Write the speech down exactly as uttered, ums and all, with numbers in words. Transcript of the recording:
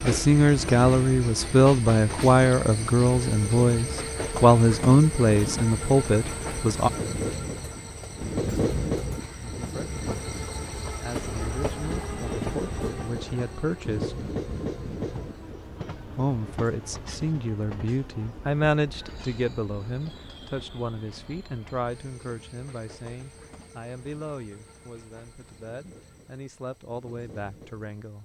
The singer's gallery was filled by a choir of girls and boys, while his own place in the pulpit was as the original of the portrait which he had purchased home for its singular beauty. I managed to get below him, touched one of his feet, and tried to encourage him by saying, "I am below you," was then put to bed, and he slept all the way back to Wrangell.